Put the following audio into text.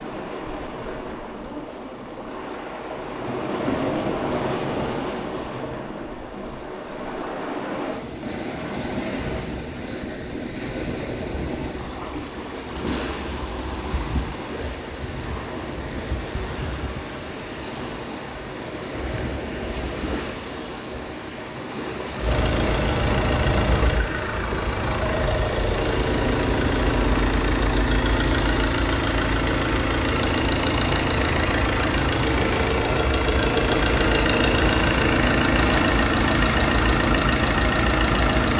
(no speech)